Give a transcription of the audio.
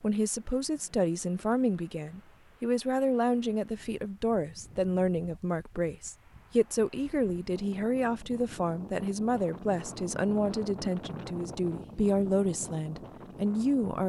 When his supposed studies in farming began, he was rather lounging at the feet of Doris than learning of Mark Brace. Yet so eagerly did he hurry off to the farm that his mother blessed his unwonted attention to his duty. "Be our Lotus Land, and you are